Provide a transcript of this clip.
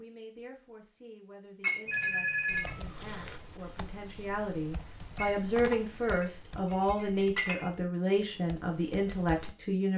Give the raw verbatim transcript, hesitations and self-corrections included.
We may therefore see whether the intellect is in act or potentiality by observing first of all the nature of the relation of the intellect to universe.